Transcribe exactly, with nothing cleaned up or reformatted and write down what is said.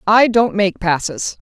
I don't make passes.